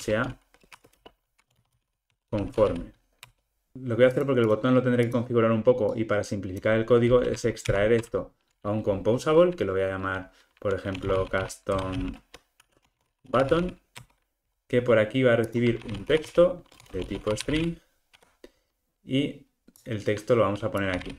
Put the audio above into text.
sea conforme. Lo que voy a hacer, porque el botón lo tendré que configurar un poco y para simplificar el código, es extraer esto a un composable, que lo voy a llamar, por ejemplo, custom button, que por aquí va a recibir un texto de tipo string y el texto lo vamos a poner aquí.